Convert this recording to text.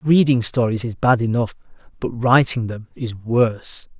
Reading stories is bad enough, but writing them is worse.